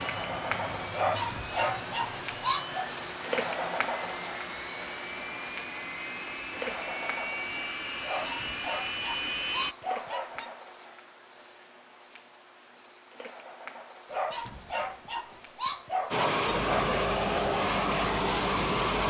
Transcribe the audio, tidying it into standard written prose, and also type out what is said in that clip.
(no speech)